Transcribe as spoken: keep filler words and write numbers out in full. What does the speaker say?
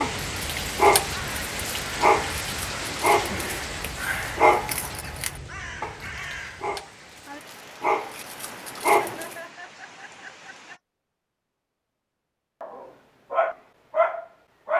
(no speech)